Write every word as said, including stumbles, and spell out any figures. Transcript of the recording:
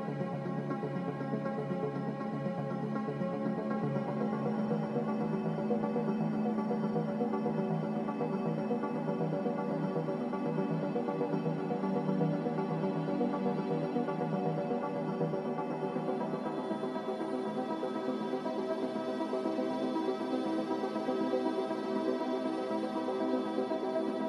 (no speech)